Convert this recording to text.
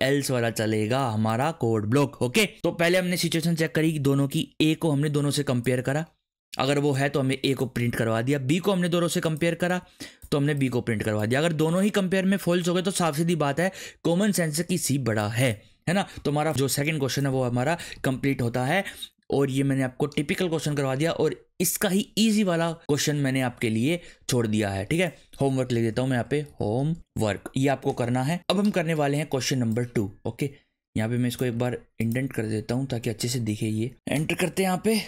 Else वाला चलेगा हमारा कोड ब्लॉक। ओके, तो पहले हमने सिचुएशन चेक करी दोनों की। ए को हमने दोनों से कंपेयर करा, अगर वो है तो हमने ए को प्रिंट करवा दिया। बी को हमने दोनों से कंपेयर करा तो हमने बी को प्रिंट करवा दिया। अगर दोनों ही कंपेयर में फॉल्स हो गए तो साफ सीधी बात है कॉमन सेंस की सी बड़ा है ना। तो हमारा जो सेकंड क्वेश्चन है वो हमारा कंप्लीट होता है। और ये मैंने आपको टिपिकल क्वेश्चन करवा दिया और इसका ही इजी वाला क्वेश्चन मैंने आपके लिए छोड़ दिया है। ठीक है, होमवर्क ले देता हूं मैं यहाँ पे, होमवर्क ये आपको करना है। अब हम करने वाले हैं क्वेश्चन नंबर 2। ओके, यहाँ पे मैं इसको एक बार इंडेंट कर देता हूँ ताकि अच्छे से दिखे। ये एंटर करते हैं यहाँ पे